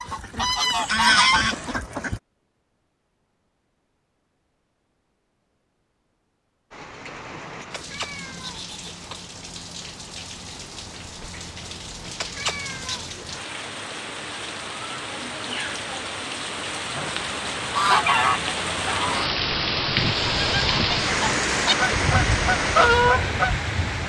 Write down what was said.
(no speech)